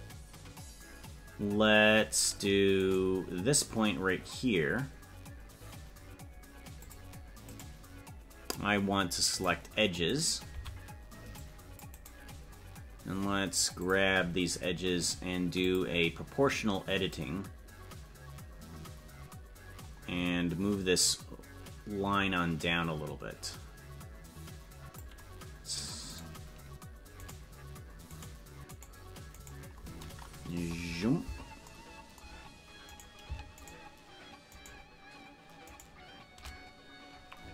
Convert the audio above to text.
Let's do this point right here. I want to select edges. And let's grab these edges and do a proportional editing. And move this line on down a little bit. Zoom.